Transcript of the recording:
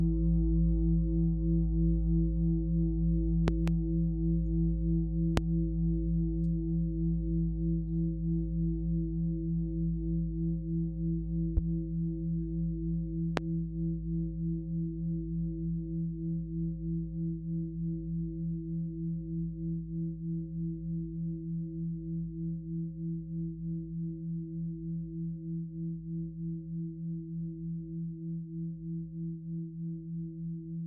(no speech)